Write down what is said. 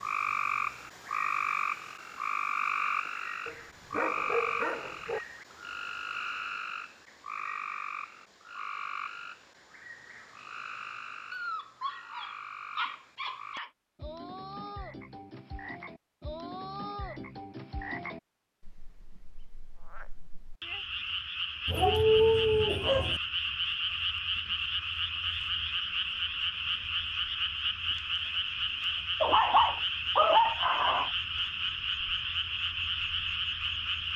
(no speech)